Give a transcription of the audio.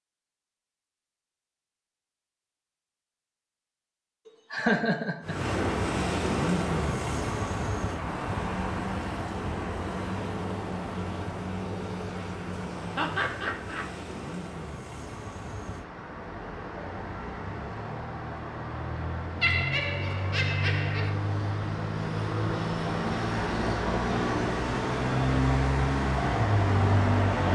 (no speech)